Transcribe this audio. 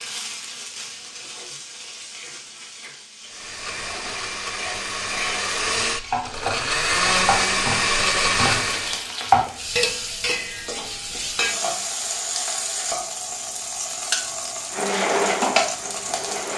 (no speech)